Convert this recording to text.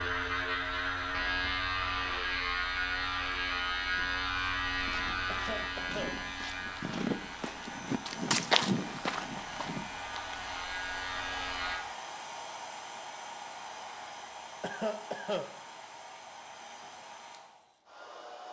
(no speech)